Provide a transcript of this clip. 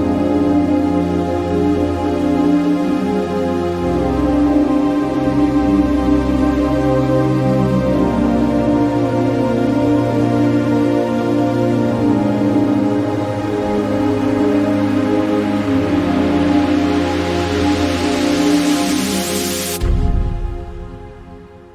(no speech)